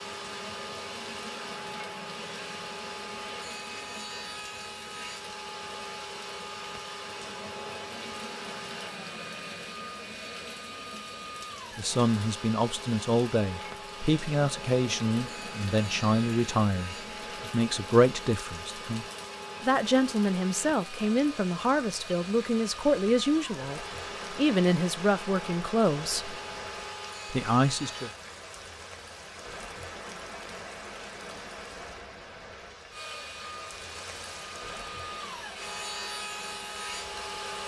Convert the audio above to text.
The sun has been obstinate all day, peeping out occasionally and then shyly retiring. It makes a great difference. That gentleman himself came in from the harvest field looking as courtly as usual, even in his rough working clothes. The ice is just...